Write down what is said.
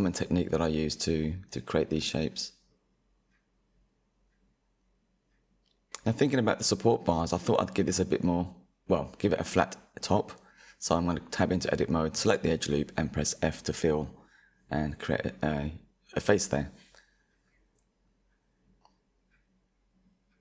technique that I use to create these shapes. Now thinking about the support bars, I thought I'd give this a bit more, well, give it a flat top. So I'm going to tab into edit mode, select the edge loop and press F to fill and create a face there.